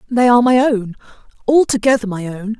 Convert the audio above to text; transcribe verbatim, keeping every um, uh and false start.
They are my own, altogether my own.